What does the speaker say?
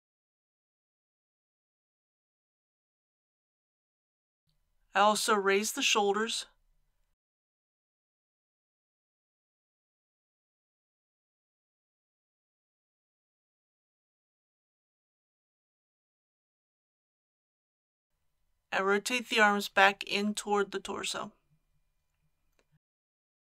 I also raise the shoulders. I rotate the arms back in toward the torso.